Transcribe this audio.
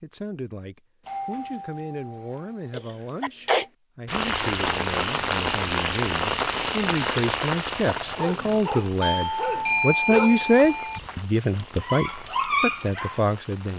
It sounded like, "Won't you come in and warm and have a lunch?" I hesitated a moment and retraced my steps and called to the lad. "What's that you said?" He'd given up the fight, but that the fox had been